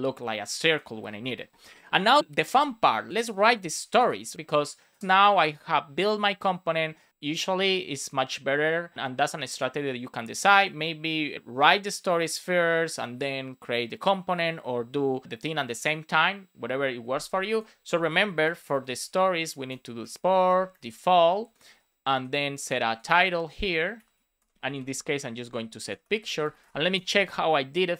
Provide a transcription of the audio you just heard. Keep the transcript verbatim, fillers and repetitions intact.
look like a circle when I need it. And now the fun part, let's write the stories, because now I have built my component. Usually it's much better, and that's a strategy that you can decide. Maybe write the stories first and then create the component, or do the thing at the same time, whatever it works for you. So remember, for the stories, we need to do export, default, and then set a title here. And in this case, I'm just going to set picture. And let me check how I did it